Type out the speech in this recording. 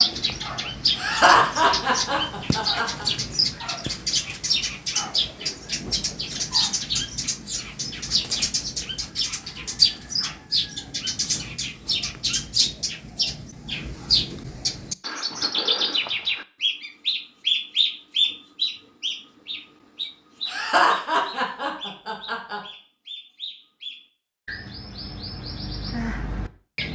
(no speech)